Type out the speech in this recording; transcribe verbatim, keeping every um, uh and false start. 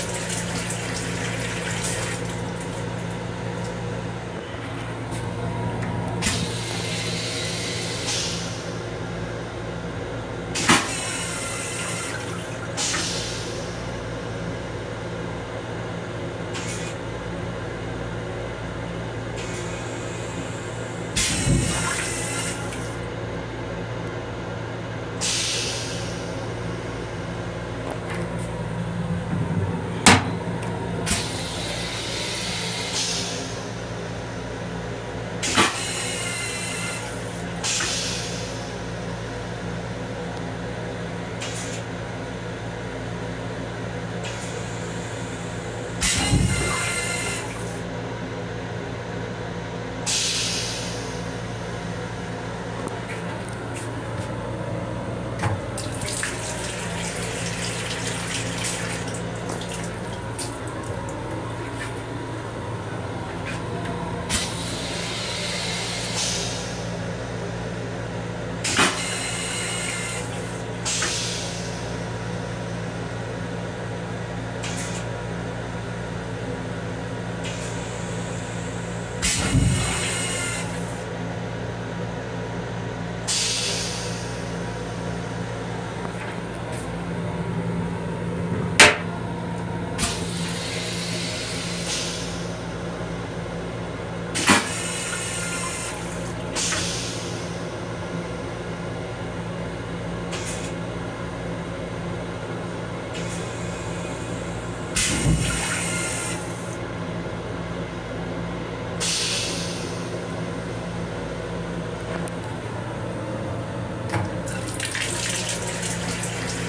(no speech)